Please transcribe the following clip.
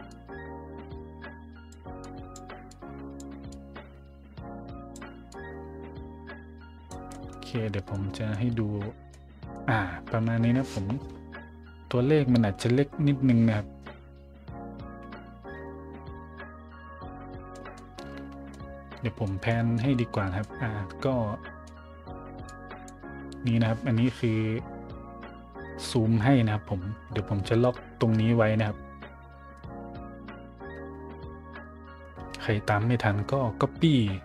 โอเคเดี๋ยวผมจะให้ดูประมาณนี้นะผมตัวเลขมันอาจจะเล็กนิดนึงนะครับเดี๋ยวผมแพนให้ดีกว่าครับก็นี่นะครับอันนี้คือซูมให้นะครับผมเดี๋ยวผมจะล็อกตรงนี้ไว้นะครับใครตามไม่ทันก็ Copy